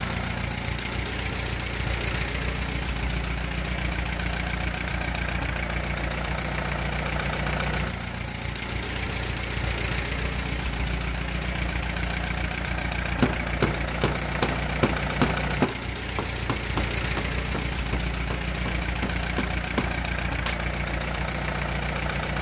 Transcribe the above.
(no speech)